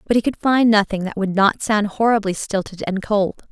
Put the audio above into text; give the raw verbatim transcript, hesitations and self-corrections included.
but he could find nothing that would not sound horribly stilted and cold.